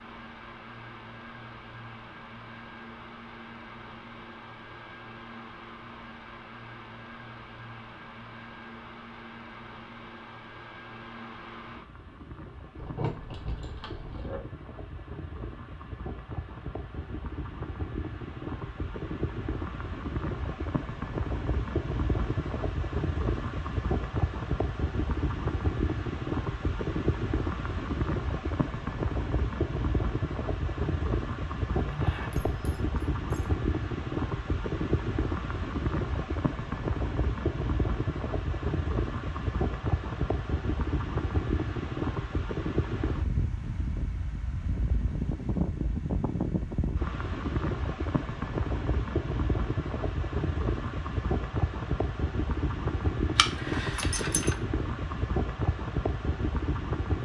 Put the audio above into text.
(no speech)